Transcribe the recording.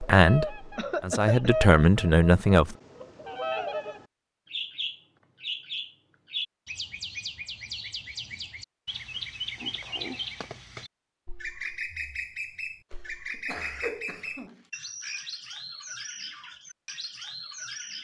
and, as I had determined to know nothing of them,